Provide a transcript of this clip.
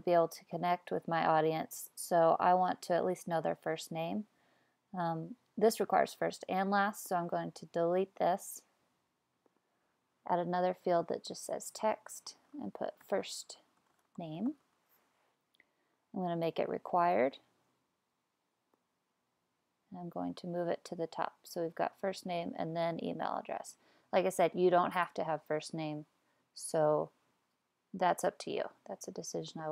be able to connect with my audience, so I want to at least know their first name. This requires first and last, so I'm going to delete this, add another field that just says text, and put first name. I'm going to make it required. I'm going to move it to the top. So we've got first name and then email address. Like I said, you don't have to have first name, so that's up to you. That's a decision I will